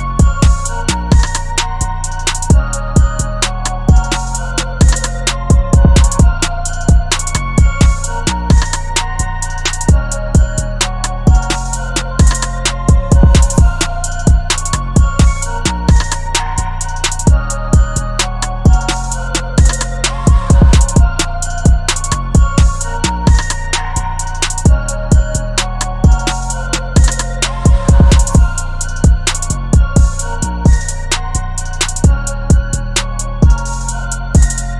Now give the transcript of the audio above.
(no speech)